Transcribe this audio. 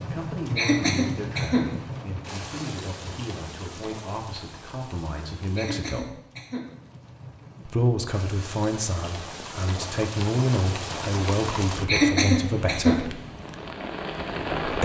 Companies want to boost their traffic and continue to help Tequila to a point opposite the compromise of New Mexico. The floor was covered with fine sand, and, taking all in all, they were well pleased with it for want of a better.